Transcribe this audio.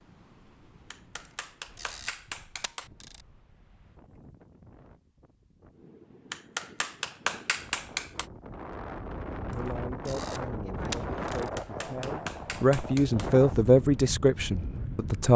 The line said, refuse and filth of every description, but the